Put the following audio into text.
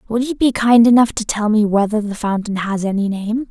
Would you be kind enough to tell me whether the fountain has any name?